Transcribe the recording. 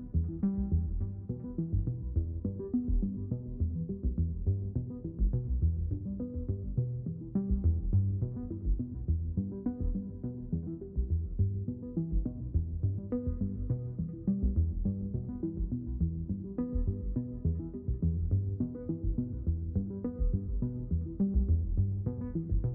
(no speech)